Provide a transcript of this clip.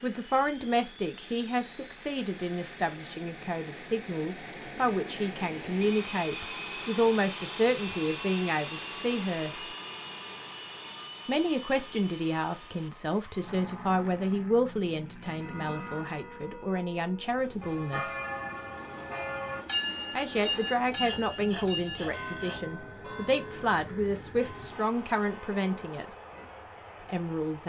With the foreign domestic, he has succeeded in establishing a code of signals by which he can communicate, with almost a certainty of being able to see her. Many a question did he ask himself to certify whether he wilfully entertained malice or hatred or any uncharitableness. As yet, the drag has not been called into requisition, the deep flood with a swift, strong current preventing it. Emeralds